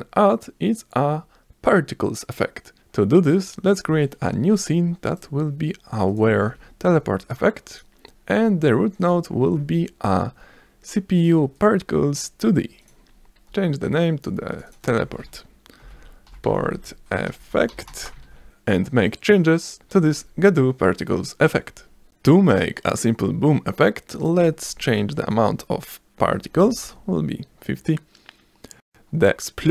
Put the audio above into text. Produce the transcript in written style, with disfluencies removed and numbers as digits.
add is a particles effect. To do this, let's create a new scene that will be a where teleport effect, and the root node will be a CPU particles 2D. Change the name to the teleport port effect and make changes to this Gadu particles effect. To make a simple boom effect, let's change the amount of particles, will be 50. The